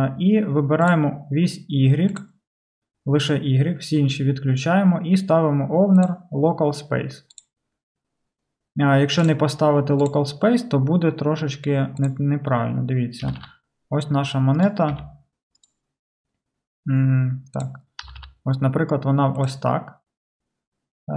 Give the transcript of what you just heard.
І вибираємо вісь Y, лише Y, всі інші відключаємо і ставимо owner local space. Якщо не поставити local space, то буде трошечки неправильно. Дивіться, ось наша монета. Так. Ось, наприклад, вона ось так.